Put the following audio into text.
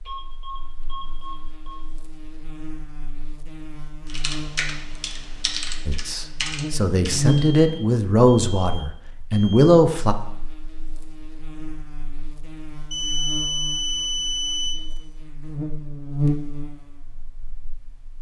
So they scented it with rose water and willow flower.